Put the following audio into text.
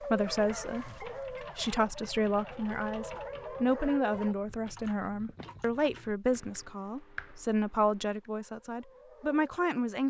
Mother says so. She tossed a stray lock from her eyes, and opening the oven door thrust in her arm. "You're late for a business call," said an apologetic voice outside, "but my client was anxious